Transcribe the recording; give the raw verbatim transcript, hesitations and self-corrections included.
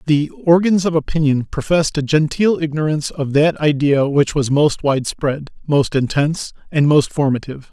The organs of opinion professed a genteel ignorance of that idea which was most widespread, most intense, and most formative.